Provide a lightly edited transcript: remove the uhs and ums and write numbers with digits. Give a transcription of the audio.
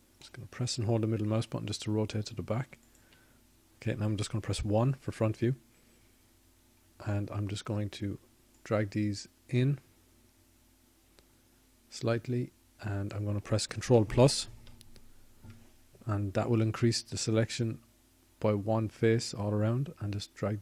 Just going to press and hold the middle mouse button just to rotate to the back. Okay, now I'm just going to press 1 for front view. And I'm just going to drag these in slightly, and I'm going to press Ctrl+, and that will increase the selection by 1 face all around, and just drag